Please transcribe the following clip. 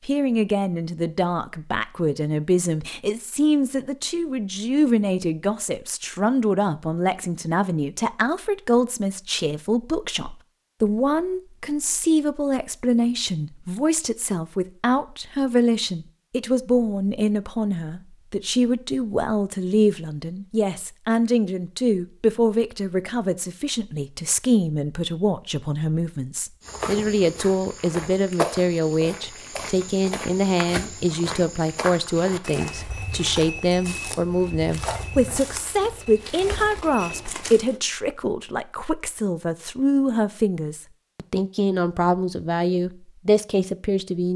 Peering again into the dark backward and abysm, it seems that the two rejuvenated gossips trundled up on Lexington Avenue to Alfred Goldsmith's cheerful bookshop. The one conceivable explanation voiced itself without her volition. It was borne in upon her that she would do well to leave London, yes, and England too, before Victor recovered sufficiently to scheme and put a watch upon her movements. Literally, a tool is a bit of material which, taken in the hand, is used to apply force to other things, to shape them or move them. With success within her grasp, it had trickled like quicksilver through her fingers. Thinking on problems of value, this case appears to be